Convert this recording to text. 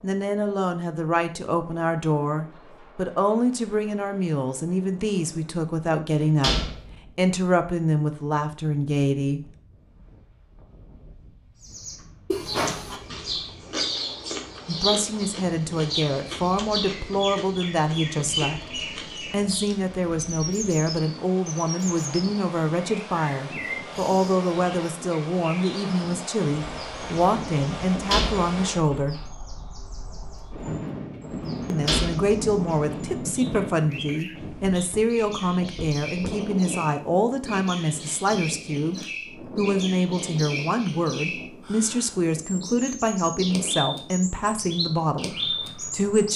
Nanan alone had the right to open our door, but only to bring in our mules, and even these we took without getting up, interrupting them with laughter and gaiety. Thrusting his head into a garret far more deplorable than that he had just left, and seeing that there was nobody there but an old woman who was bending over a wretched fire, for although the weather was still warm, the evening was chilly, walked in and tapped her on the shoulder. This, and a great deal more with tipsy profundity, and a serio-comic air, and keeping his eye all the time on Mrs. Sliderskew, who was unable to hear one word, Mr. Squeers concluded by helping himself and passing the bottle, to which